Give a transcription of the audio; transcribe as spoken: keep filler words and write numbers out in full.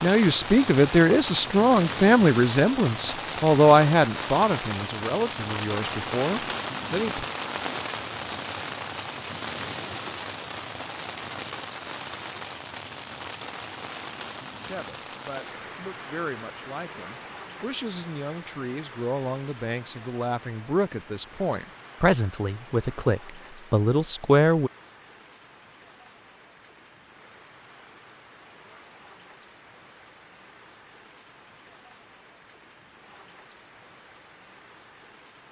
Now you speak of it, there is a strong family resemblance, although I hadn't thought of him as a relative of yours before. Let me... Kevin, but look very much like him. Bushes and young trees grow along the banks of the Laughing Brook at this point. Presently, with a click, a little square...